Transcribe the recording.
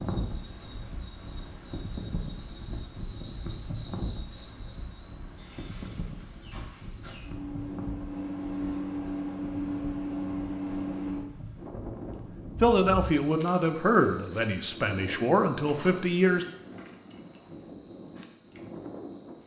Philadelphia would not have heard of any Spanish War until 50 years